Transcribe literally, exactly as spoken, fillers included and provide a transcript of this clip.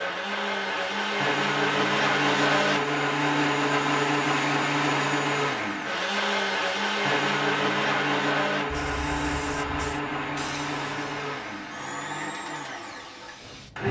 (no speech)